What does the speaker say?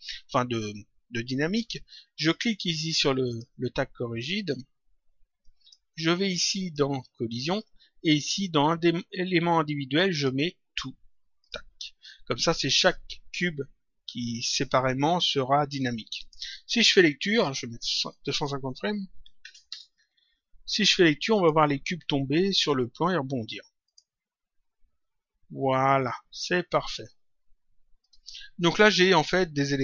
enfin de dynamique. Je clique ici sur le tag corrigide. Je vais ici dans collision et ici dans élément individuel je mets tout. Tac. Comme ça c'est chaque cube qui séparément sera dynamique. Si je fais lecture, je vais mettre 250 frames. Si je fais lecture, on va voir les cubes tomber sur le plan et rebondir. Voilà, c'est parfait. Donc là j'ai en fait des éléments